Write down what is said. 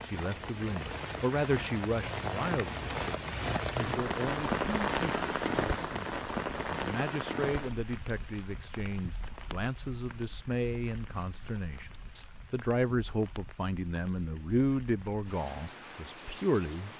She left the room, or rather she rushed wildly to it, as though only two people were asleep. The magistrate and the detective exchanged glances of dismay and consternation. The driver's hope of finding them in the Rue de Bourgogne was purely